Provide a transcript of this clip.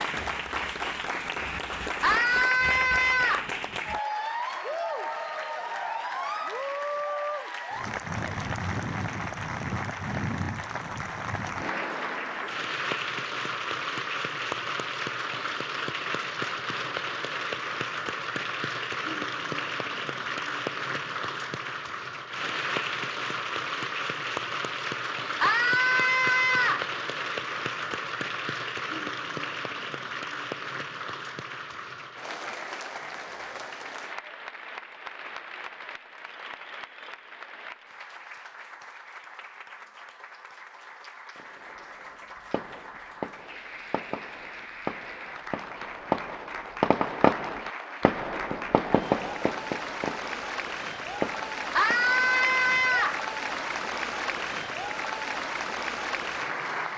(no speech)